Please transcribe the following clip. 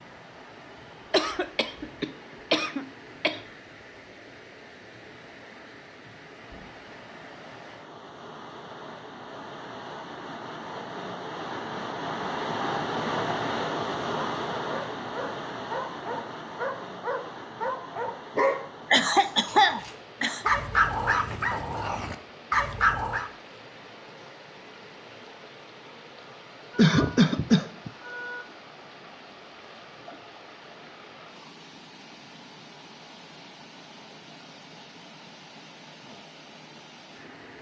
(no speech)